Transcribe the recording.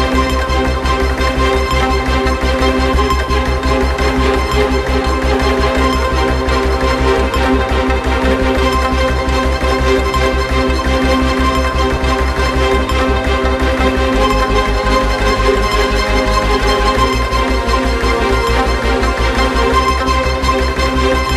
(no speech)